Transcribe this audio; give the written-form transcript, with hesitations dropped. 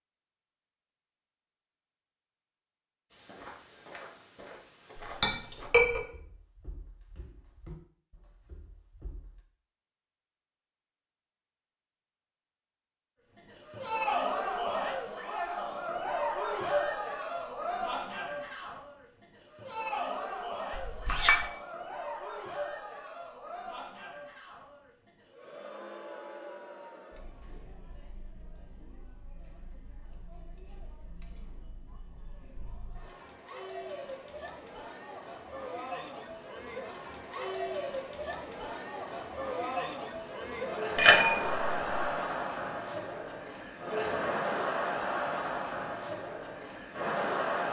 (no speech)